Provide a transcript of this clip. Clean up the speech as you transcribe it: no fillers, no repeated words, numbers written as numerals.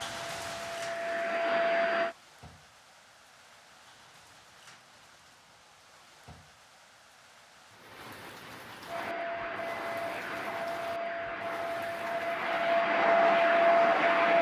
(no speech)